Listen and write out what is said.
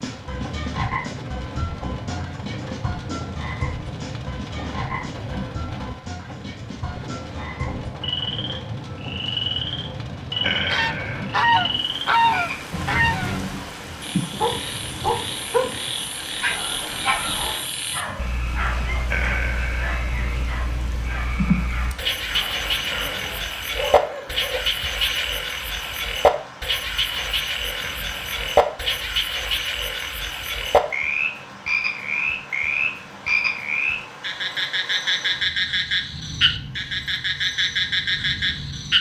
(no speech)